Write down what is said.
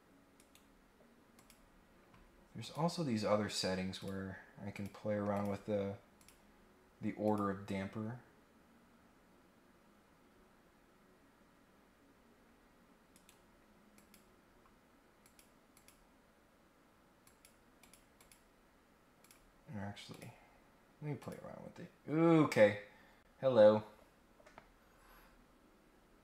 There's also these other settings where I can play around with the order of damper. Actually, let me play around with it. Ooh, okay. Hello.